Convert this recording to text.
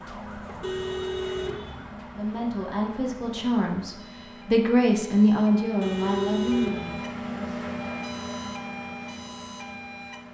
The mental and physical charms, the grace and the ardor of my lovely mood.